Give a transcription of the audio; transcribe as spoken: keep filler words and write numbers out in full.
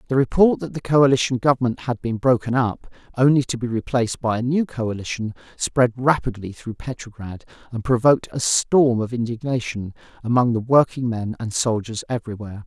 The report that the coalition government had been broken up, only to be replaced by a new coalition, spread rapidly through Petrograd and provoked a storm of indignation among the working men and soldiers everywhere.